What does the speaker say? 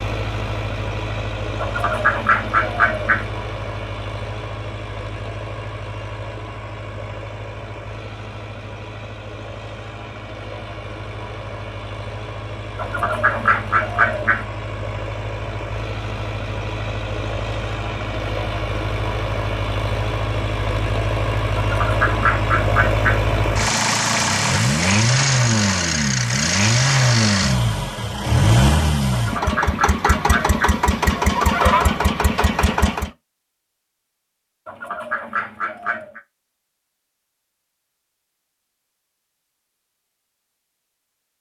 (no speech)